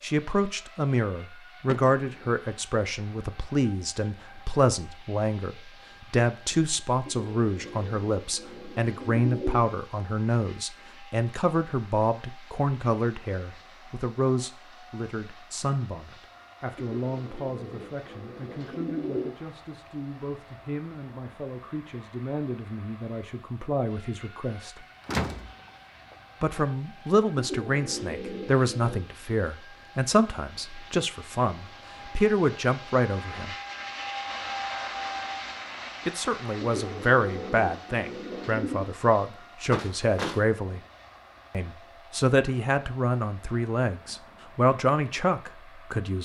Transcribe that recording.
She approached a mirror, regarded her expression with a pleased and pleasant languor, dabbed 2 spots of rouge on her lips and a grain of powder on her nose, and covered her bobbed, corn-colored hair with a rose-littered sunbonnet. After a long pause of reflection, I concluded that the justice due both to him and my fellow creatures demanded of me that I should comply with his request. But from little Mr. Rainsnake there was nothing to fear, and sometimes, just for fun, Peter would jump right over him. It certainly was a very bad thing. Grandfather Frog shook his head gravely, so that he had to run on 3 legs, while Johnny Chuck could use